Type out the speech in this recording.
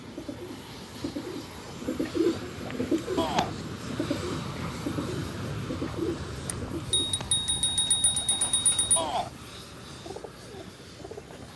(no speech)